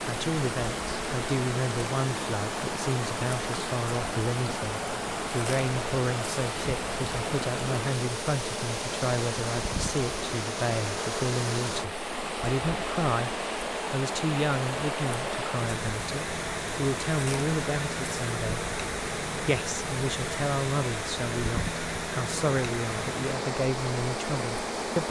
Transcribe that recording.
At all events, I do remember one flood that seems about as far off as anything, the rain pouring so thick that I put out my hand in front of me to try whether I could see it through the veil of the falling water. I did not cry. I was too young and ignorant to cry about it. You will tell me all about it some day. Yes, and we shall tell our mothers, shall we not, how sorry we are that we ever gave them any trouble.